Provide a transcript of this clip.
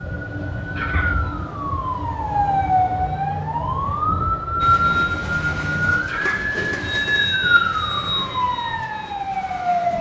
(no speech)